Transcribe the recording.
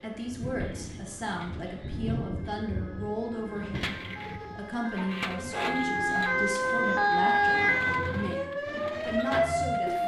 At these words, a sound like a peal of thunder rolled over him, accompanied by screeches of discordant laughter. Man, but not so